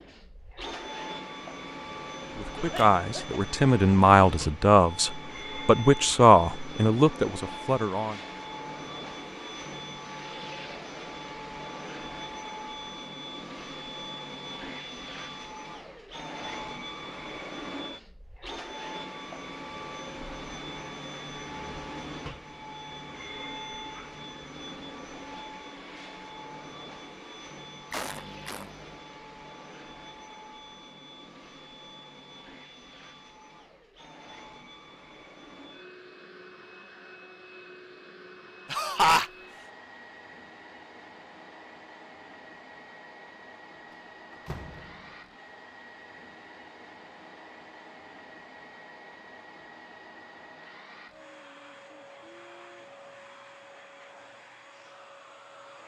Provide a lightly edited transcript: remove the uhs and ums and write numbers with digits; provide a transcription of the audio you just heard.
With quick eyes that were timid and mild as a dove's, but which saw, in a look that was a flutter on, Ha!